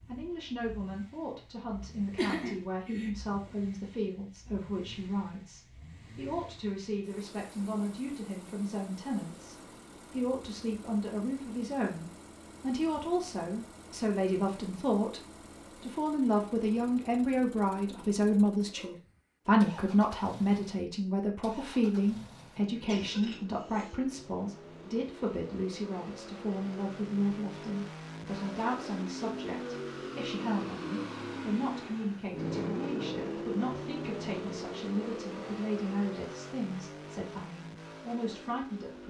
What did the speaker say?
An English nobleman ought to hunt in the county where he himself owns the fields over which he rides. He ought to receive the respect and honour due to him from his own tenants. He ought to sleep under a roof of his own, and he ought also, so Lady Lufton thought, to fall in love with a young embryo bride of his own mother's choosing. Fanny could not help meditating whether proper feeling, education, and upright principles did forbid Lucy Roberts to fall in love with Lord Lufton, but her doubts on the subject, if she held any, were not communicated to her ladyship. Would not think of taking such a liberty with Lady Meredith's things, said Fanny, almost frightened at the